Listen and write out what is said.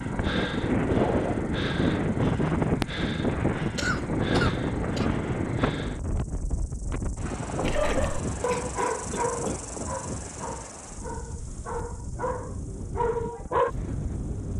(no speech)